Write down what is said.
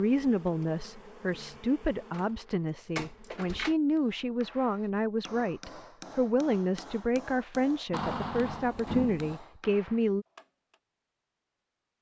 reasonableness, her stupid obstinacy when she knew she was wrong and I was right, her willingness to break our friendship at the first opportunity gave me